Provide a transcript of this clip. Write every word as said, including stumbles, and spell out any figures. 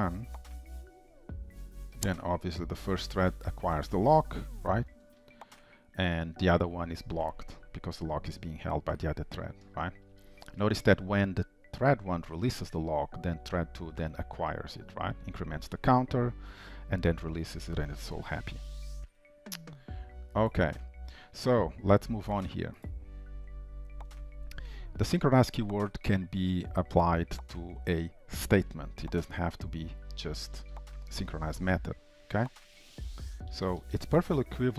run, then obviously the first thread acquires the lock, right? And the other one is blocked because the lock is being held by the other thread, right? Notice that when the thread one releases the lock, then thread two then acquires it, right? Increments the counter and then releases it, and it's all happy. Okay, so let's move on here. The synchronize keyword can be applied to a statement. It doesn't have to be just synchronize method, okay? So it's perfectly equivalent